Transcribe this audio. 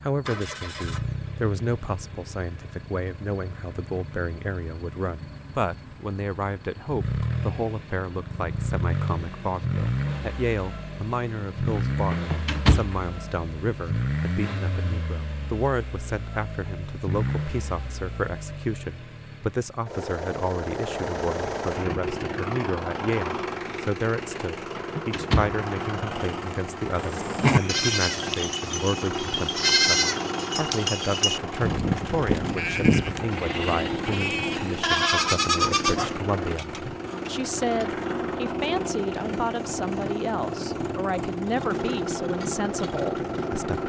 However this may be, there was no possible scientific way of knowing how the gold-bearing area would run. But, when they arrived at Hope, the whole affair looked like semi-comic vaudeville. At Yale, a miner of Hill's Bottom, some miles down the river, had beaten up a Negro. The warrant was sent after him to the local peace officer for execution, but this officer had already issued a warrant for the arrest of the Negro at Yale, so there it stood, each fighter making complaint against the other, and the two magistrates in lordly contempt of each other. Hardly had Douglas returned to Victoria when ships from England arrived bringing his commission as Governor of British Columbia. She said, "He fancied I thought of somebody else, or I could never be so insensible." Step